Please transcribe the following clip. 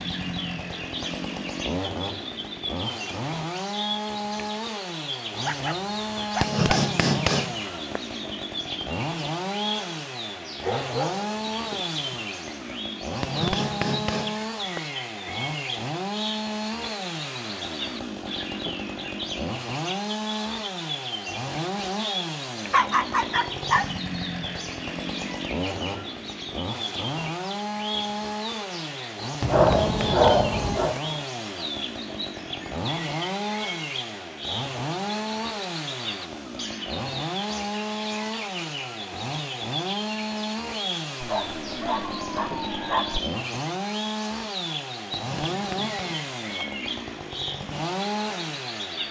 (no speech)